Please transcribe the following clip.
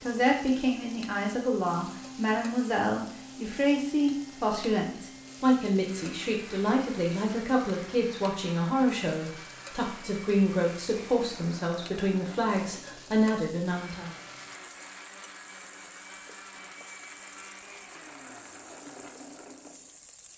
Cosette became in the eyes of Allah Mademoiselle Euphrasie Fauchelevent. Mike and Mitzi shrieked delightedly like a couple of kids watching a horror show. Tufts of green growths had forced themselves between the flags and added another touch.